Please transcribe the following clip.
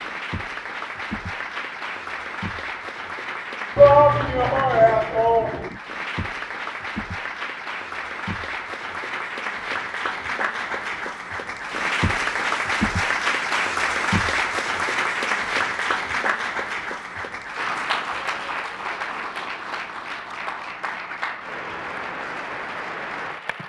Open your heart, asshole.